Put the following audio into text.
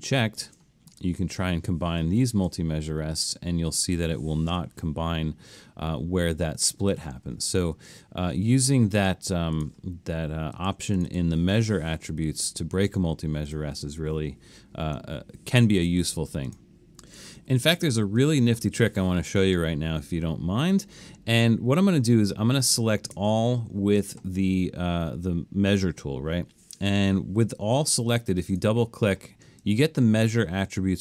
checked, you can try and combine these multi-measure rests, and you'll see that it will not combine where that split happens. So using that option in the measure attributes to break a multi-measure rest is really can be a useful thing. In fact, there's a really nifty trick I want to show you right now, if you don't mind. And what I'm going to do is I'm going to select all with the measure tool, right? And with all selected, if you double click, you get the measure attributes